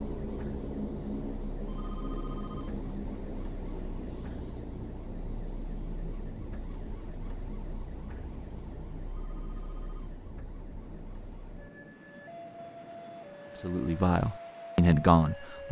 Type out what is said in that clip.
Absolutely vile. He had gone.